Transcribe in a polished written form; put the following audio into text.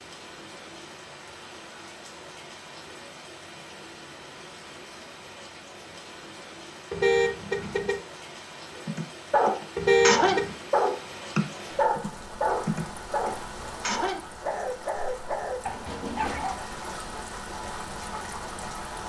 (no speech)